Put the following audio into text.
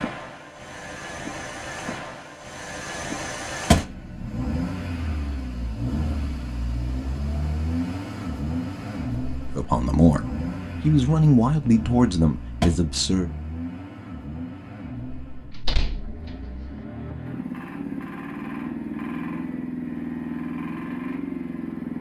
Upon the moor, he was running wildly towards them, his absurd.